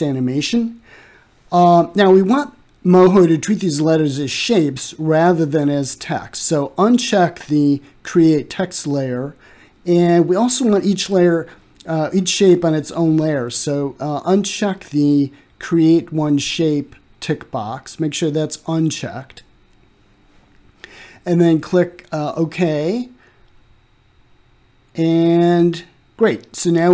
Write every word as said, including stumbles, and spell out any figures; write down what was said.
animation. Uh, now we want Moho to treat these letters as shapes rather than as text. So uncheck the Create Text layer. And we also want each layer, uh, each shape on its own layer. So uh, uncheck the Create One Shape tick box. Make sure that's unchecked. And then click uh, OK. And great. So now